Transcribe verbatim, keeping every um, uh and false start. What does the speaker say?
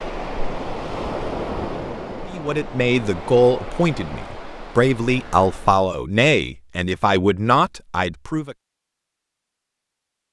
Be what it may, the goal appointed me. Bravely I'll follow, nay, and if I would not, I'd prove a